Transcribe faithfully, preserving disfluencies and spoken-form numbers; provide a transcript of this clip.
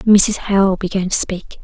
Missus Hale began to speak.